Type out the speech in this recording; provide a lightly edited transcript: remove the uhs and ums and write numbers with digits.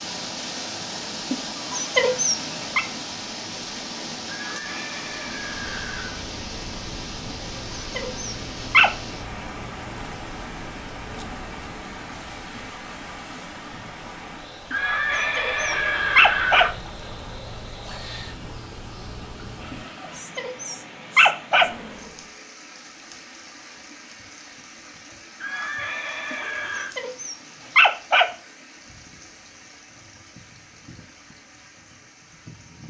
(no speech)